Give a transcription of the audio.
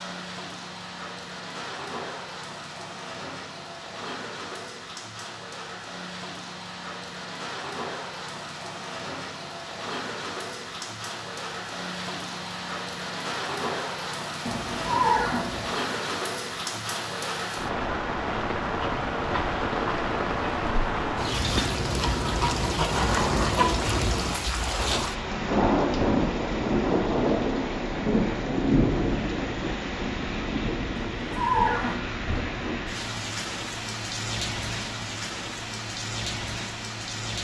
(no speech)